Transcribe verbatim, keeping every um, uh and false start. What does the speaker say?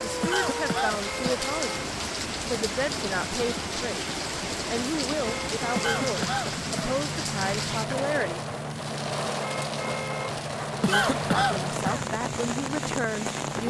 The Spirits have found two apologies, for the dead cannot pay for straight, and who will, without reward, oppose the tide of popularity? He got himself back when he returned.